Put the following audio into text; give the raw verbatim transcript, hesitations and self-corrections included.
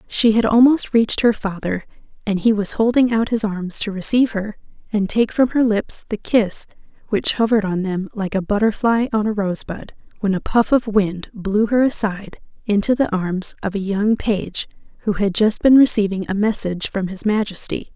She had almost reached her father, and he was holding out his arms to receive her and take from her lips the kiss which hovered on them like a butterfly on a rosebud, when a puff of wind blew her aside into the arms of a young page who had just been receiving a message from His Majesty.